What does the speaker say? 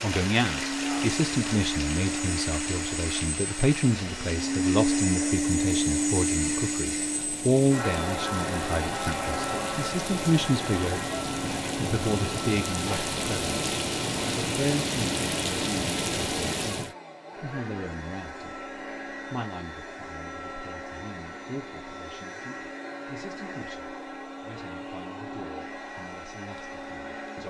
On going out, the Assistant Commissioner made to himself the observation that the patrons of the place had lost in the frequentation of fraudulent cookery all their national and private practice. The Assistant Commissioner's figure before this big and rough presence was very how they were in reality. My line of inquiry would appear to him an awful position of duty. The Assistant Commissioner went out by the door from the Celeste family.